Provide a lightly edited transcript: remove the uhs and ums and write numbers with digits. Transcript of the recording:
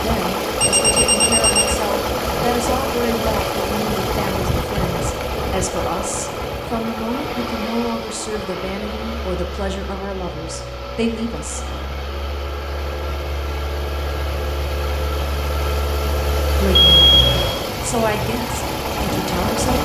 Then, as for taking care of myself, that is all very well for women with families and friends. As for us, from the moment we can no longer serve the vanity or the pleasure of our lovers, they leave us. Great. So I guess, did you tell her so?